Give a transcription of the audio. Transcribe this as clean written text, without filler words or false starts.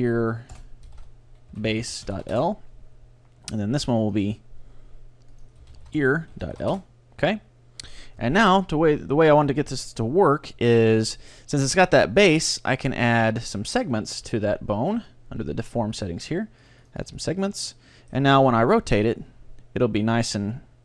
here base.l, and then this one will be ear.l. Okay, and now the way I want to get this to work is, since it's got that base, I can add some segments to that bone under the deform settings here. Add some segments, and now when I rotate it, it'll be nice and